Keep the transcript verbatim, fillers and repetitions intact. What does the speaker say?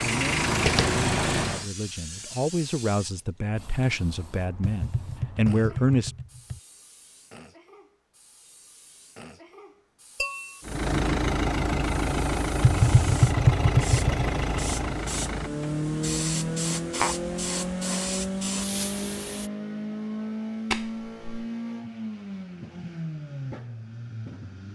religion, it always arouses the bad passions of bad men, and where earnest